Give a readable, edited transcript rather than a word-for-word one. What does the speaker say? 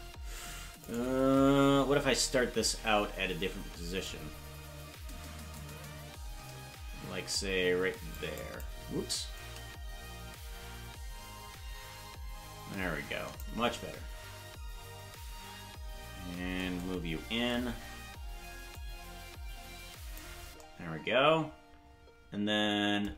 What if I start this out at a different position? Like, say, right there. Whoops. There we go. Much better. And move you in. There we go. And then